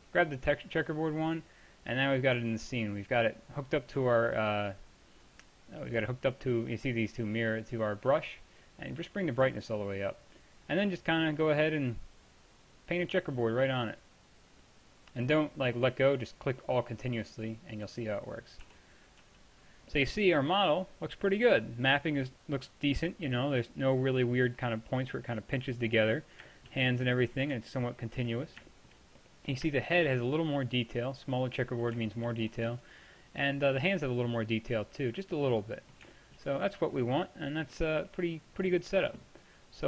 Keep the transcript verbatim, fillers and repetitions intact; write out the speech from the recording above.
grab the text checkerboard one, and now we've got it in the scene. We've got it hooked up to our, uh, we've got it hooked up to, you see these two mirror, to our brush, and just bring the brightness all the way up. And then just kind of go ahead and paint a checkerboard right on it. And don't like let go, just click all continuously, and you'll see how it works. So you see our model looks pretty good. Mapping is looks decent, you know, there's no really weird kind of points where it kind of pinches together. Hands and everything, and it's somewhat continuous. You see the head has a little more detail. Smaller checkerboard means more detail. And uh, the hands have a little more detail too, just a little bit. So that's what we want, and that's a pretty, pretty good setup.